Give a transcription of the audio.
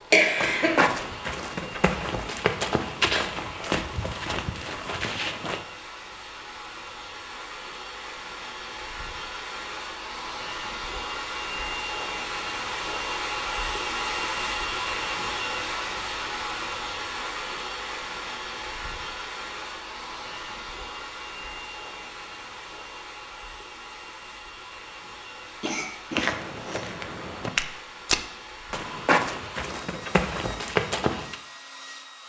(no speech)